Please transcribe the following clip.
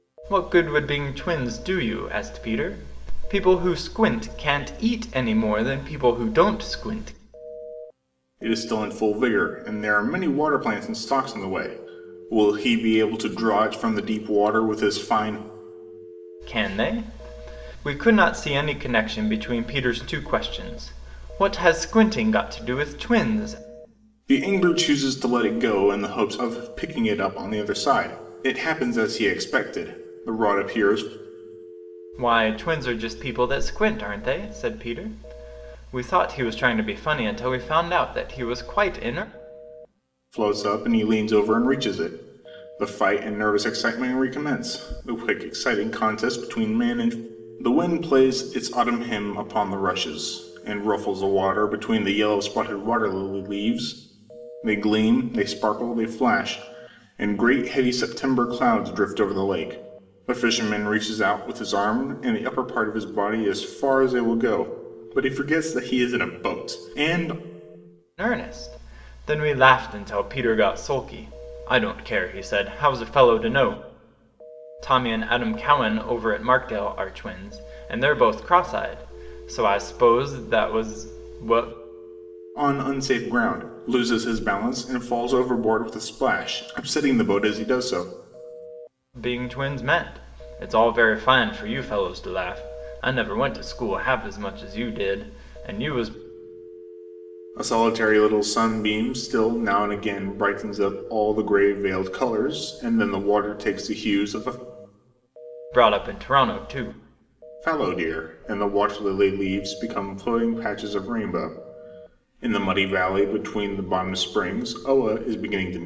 "What good would being twins do you?" asked Peter. "People who squint can't eat any more than people who don't squint." "It is still in full vigor, and there are many water plants and stalks in the way. Will he be able to draw it from the deep water with his fine—" "Can they?" We could not see any connection between Peter's two questions. "What has squinting got to do with twins?" "The angler chooses to let it go in the hopes of picking it up on the other side. It happens as he expected. The rod appears—" "Why, twins are just people that squint, aren't they?" said Peter. We thought he was trying to be funny until we found out that he was quite in earnest. Floats up and he leans over and reaches it. The fight and nervous excitement recommence. The quick, exciting contest between man and— The wind plays its autumn hymn upon the rushes, and ruffles the water between the yellow spotted water lily leaves. They gleam, they sparkle, they flash, and great heavy September clouds drift over the lake. The fisherman reaches out with his arm and the upper part of his body as far as they will go, but he forgets that he is in a boat, and— Ernest. Then we laughed until Peter got sulky. "I don't care," he said. "How's a fellow to know? Tommy and Adam Cowan over at Markdale are twins, and they're both cross-eyed. So I suppose that was what—" On unsafe ground, loses his balance and falls overboard with a splash, upsetting the boat as he does so. "Being twins meant. It's all very fine for you fellows to laugh. I never went to school half as much as you did, and you was—" A solitary little sunbeam still now and again brightens up all the gray-veiled colors, and then the water takes the hues of a— Brought up in Toronto, too. Fallow deer, and the water lily leaves become floating patches of rainbow. In the muddy valley between the bottom springs, Oa is beginning to